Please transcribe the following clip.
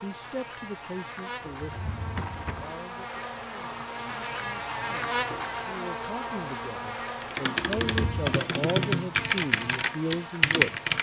He stepped to the casement to listen, and found that the twins had come from the sky, and were talking together, and telling each other all they had seen in the fields and woods.